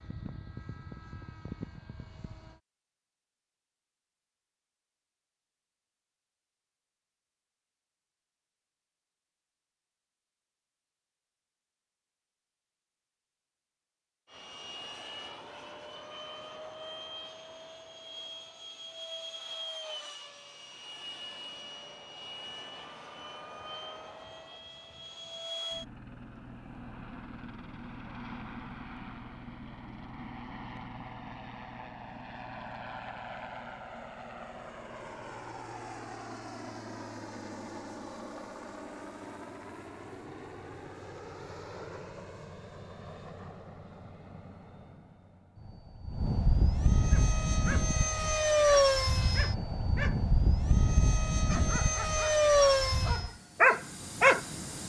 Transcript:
(no speech)